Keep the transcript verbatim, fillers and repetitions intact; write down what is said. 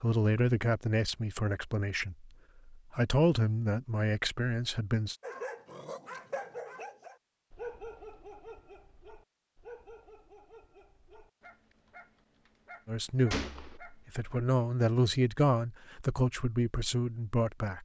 A little later the captain asked me for an explanation. I told him that my experience had been Nurse knew. If it were known that Lucy had gone, the coach would be pursued and brought back.